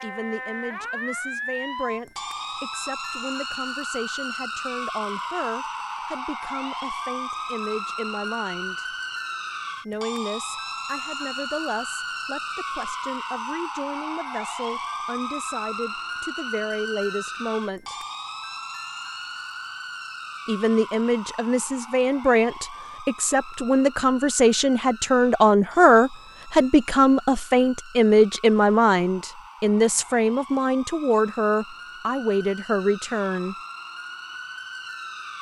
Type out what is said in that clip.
even the image of Mrs. Van Brandt, except when the conversation had turned on her, had become a faint image in my mind. Knowing this, I had nevertheless left the question of rejoining the vessel undecided to the very latest moment. Even the image of Mrs. Van Brandt, except when the conversation had turned on her, had become a faint image in my mind. In this frame of mind toward her, I waited her return.